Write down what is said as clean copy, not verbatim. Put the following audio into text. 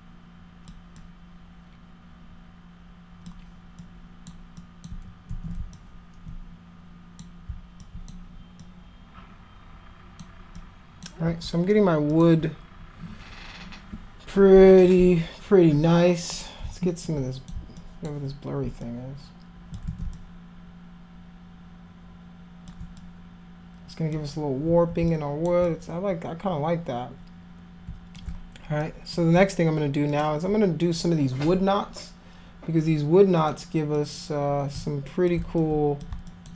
Alright, so I'm getting my wood pretty nice. Let's get some of this, whatever this blurry thing is. It's gonna give us a little warping in our wood. I kind of like that. Alright, so the next thing I'm gonna do now is I'm gonna do some of these wood knots, because these wood knots give us some pretty cool